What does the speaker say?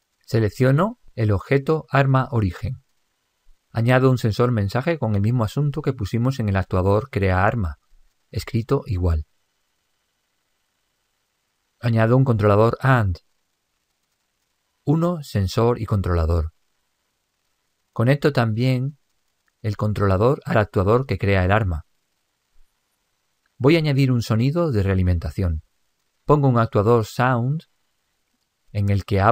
Selecciono el objeto arma origen. Añado un sensor mensaje con el mismo asunto que pusimos en el actuador crea arma, escrito igual. Añado un controlador AND. 1 sensor y controlador. Conecto también el controlador al actuador que crea el arma. Voy a añadir un sonido de realimentación. Pongo un actuador Sound en el que